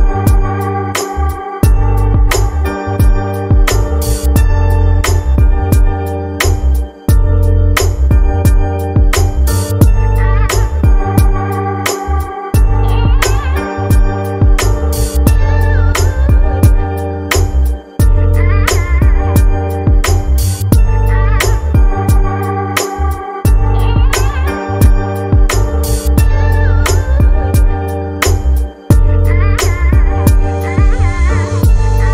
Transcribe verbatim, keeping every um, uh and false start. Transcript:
(no speech)